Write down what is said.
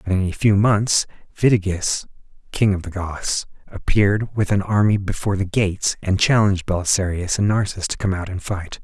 And in a few months, Vitiges, king of the Goths, appeared with an army before the gates and challenged Belisarius and Narses to come out and fight.